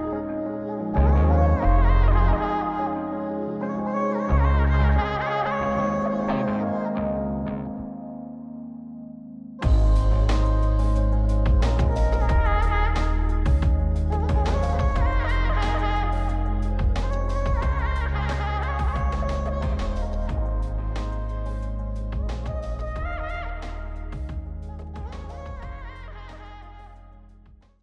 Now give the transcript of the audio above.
(no speech)